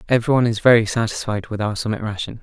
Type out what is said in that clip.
Everyone is very satisfied with our summit ration.